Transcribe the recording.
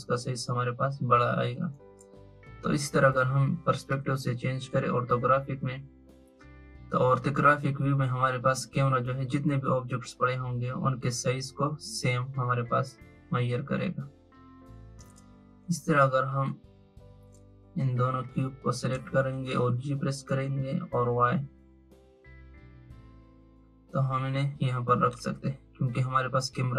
उसका साइज हमारे पास बड़ा आएगा। तो इस तरह अगर हम पर्सपेक्टिव से चेंज करें ऑर्थोग्राफिक में, तो ऑर्थोग्राफिक व्यू में हमारे पास कैमरा जो है जितने भी ऑब्जेक्ट्स पड़े होंगे उनके साइज को सेम हमारे पास मेजर करेगा। इस तरह अगर हम इन दोनों क्यूब को सिलेक्ट करेंगे और जी प्रेस करेंगे और वाई, तो हम इन्हें यहाँ पर रख सकते हैं क्योंकि हमारे पास कैमरा